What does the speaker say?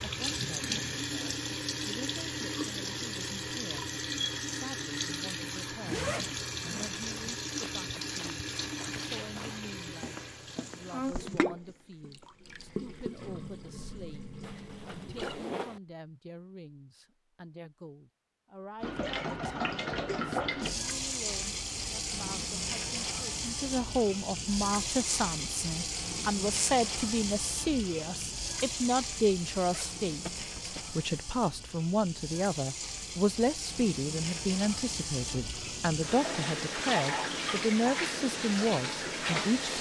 Stooping over the slaves and taking from them their rings and their gold. Arriving at the town, into the home of Martha Sampson and was said to be in a serious, if not dangerous, state, which had passed from one to the other, was less speedy than had been anticipated, and the doctor had declared that the nervous system was, in each